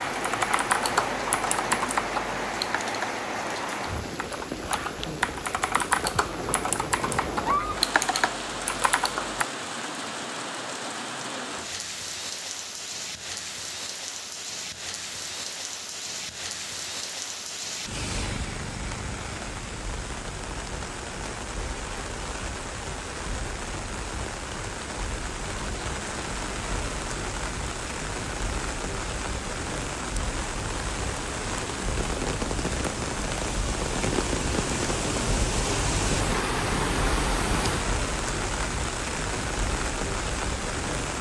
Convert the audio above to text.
(no speech)